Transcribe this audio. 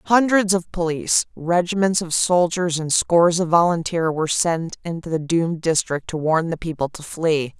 Hundreds of police, regiments of soldiers, and scores of volunteers were sent into the doomed district to warn the people to flee.